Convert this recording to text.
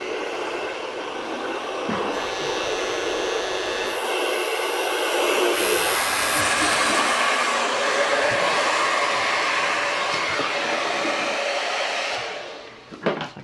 (no speech)